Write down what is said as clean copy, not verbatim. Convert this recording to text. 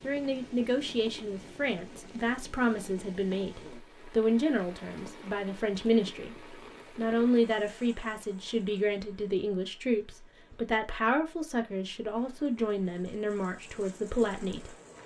During the negotiation with France, vast promises had been made, though in general terms, by the French ministry. Not only that a free passage should be granted to the English troops, but that powerful succors should also join them in their march towards the Palatinate.